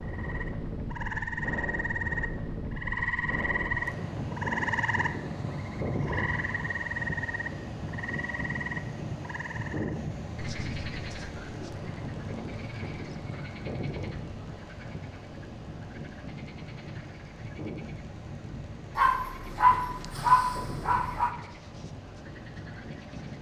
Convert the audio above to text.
(no speech)